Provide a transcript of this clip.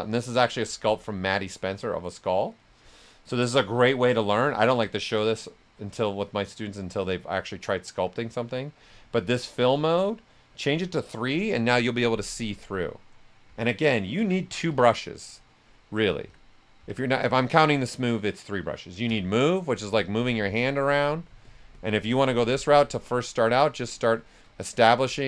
And this is actually a sculpt from Maddie Spencer of a skull. So this is a great way to learn. I don't like to show this with my students until they've actually tried sculpting something. But this fill mode, change it to 3, and now you'll be able to see through. And again, you need 2 brushes, really. If I'm counting the smooth, it's 3 brushes. You need move, which is like moving your hand around. And if you want to go this route to first start out, just start establishing